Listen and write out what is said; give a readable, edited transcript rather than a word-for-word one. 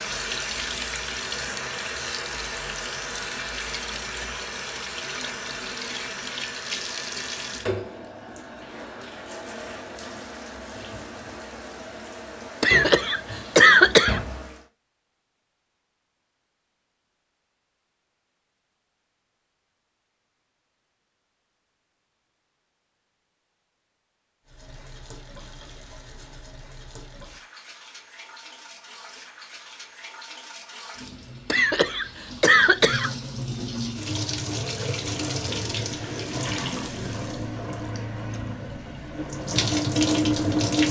(no speech)